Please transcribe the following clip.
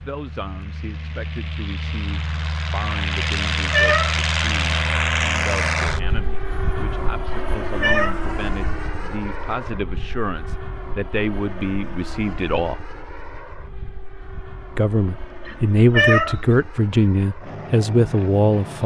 those arms, he expected to receive, barring the dangers of the sea and of the enemy, which obstacles alone prevented the positive assurance that they would be received at all. Government enabled it to girt Virginia as with a wall of fire.